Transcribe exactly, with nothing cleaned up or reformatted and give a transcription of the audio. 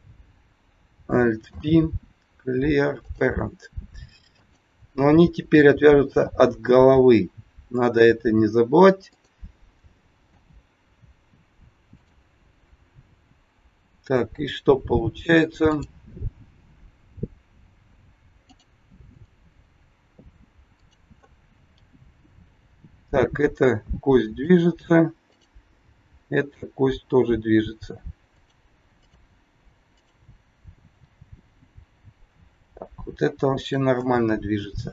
Alt-P, Clear Parent. Но они теперь отвяжутся от головы. Надо это не забывать. Так, и что получается? Так, эта кость движется. Эта кость тоже движется. Так, вот это вообще нормально движется.